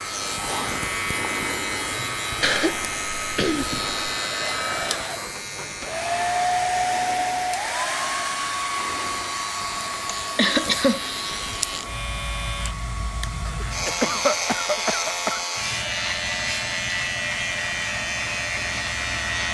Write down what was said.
(no speech)